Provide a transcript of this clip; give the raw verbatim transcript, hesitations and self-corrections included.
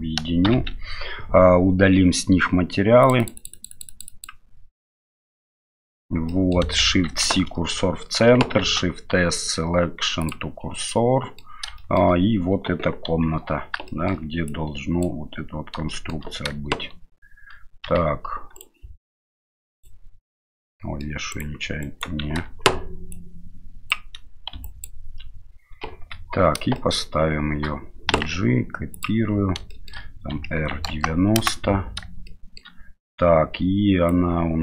объединю. Удалим с них материалы. Вот, Shift-C курсор в центр, Shift-S Selection to курсор. И вот эта комната, да, где должно вот эта вот конструкция быть. Так. Ой, я что, нечаянно. Не. Так, и поставим ее. G, копирую. Там эр девяносто. Так, и она у